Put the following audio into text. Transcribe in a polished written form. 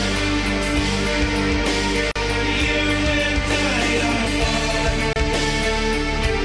(no speech)